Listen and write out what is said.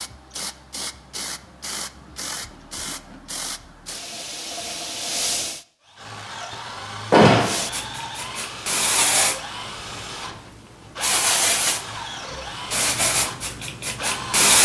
(no speech)